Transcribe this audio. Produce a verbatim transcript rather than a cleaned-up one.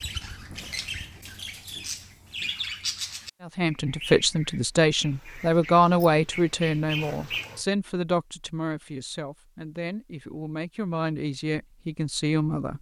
Southampton to fetch them to the station. They were gone away to return no more. Send for the doctor tomorrow for yourself, and then, if it will make your mind easier, he can see your mother.